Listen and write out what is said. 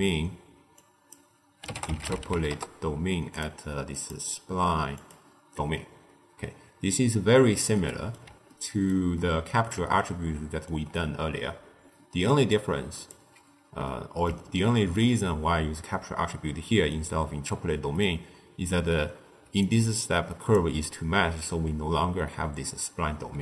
domain, interpolate domain at this spline domain. Okay, this is very similar to the capture attribute that we done earlier. The only difference, or the only reason why I use capture attribute here instead of interpolate domain is that in this step, the curve is too much, so we no longer have this spline domain.